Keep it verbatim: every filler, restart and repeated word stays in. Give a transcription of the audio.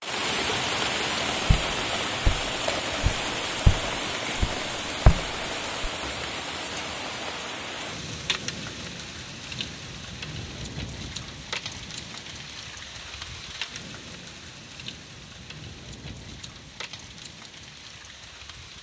(no speech)